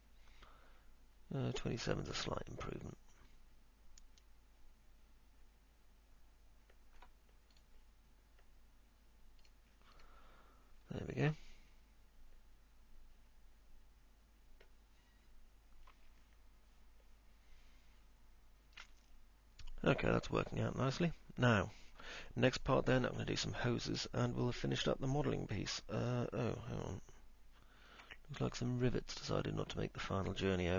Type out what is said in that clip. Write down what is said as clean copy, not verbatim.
27's a slight improvement. There we go. Okay, that's working out nicely. Now, next part then, I'm going to do some hoses and we'll have finished up the modelling piece. Oh, hang on. Looks like some rivets decided not to make the final journey over.